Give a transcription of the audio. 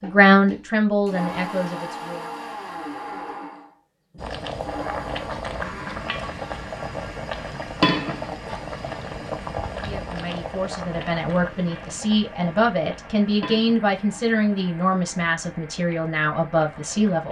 The ground trembled and the echoes of its roar. The mighty forces that have been at work beneath the sea and above it can be gained by considering the enormous mass of material now above the sea level.